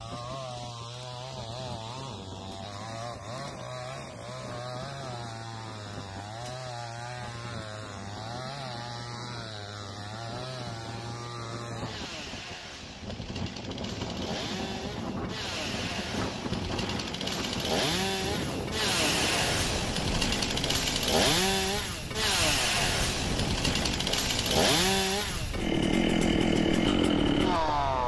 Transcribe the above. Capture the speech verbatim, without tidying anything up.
(no speech)